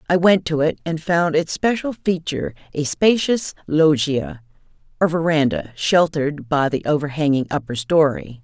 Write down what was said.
I went to it and found its special feature a spacious loggia, or veranda, sheltered by the overhanging upper story.